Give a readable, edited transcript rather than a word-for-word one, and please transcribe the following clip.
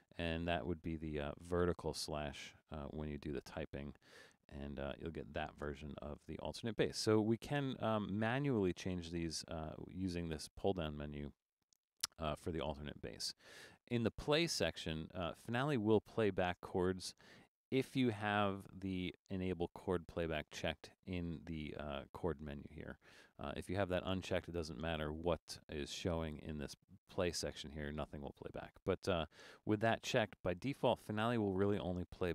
and that would be the vertical slash when you do the typing, and you'll get that version of the alternate bass. So we can manually change these using this pull-down menu for the alternate bass. In the play section, Finale will play back chords if you have the enable chord playback checked in the chord menu here. If you have that unchecked, it doesn't matter what is showing in this play section here, nothing will play back. But with that checked, by default, Finale will really only play